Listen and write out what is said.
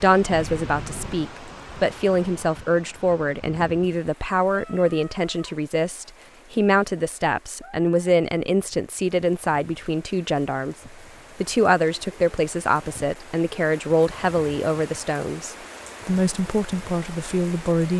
Dantes was about to speak, but feeling himself urged forward and having neither the power nor the intention to resist, he mounted the steps and was in an instant seated inside between 2 gendarmes. The 2 others took their places opposite, and the carriage rolled heavily over the stones. The most important part of the field of Borodino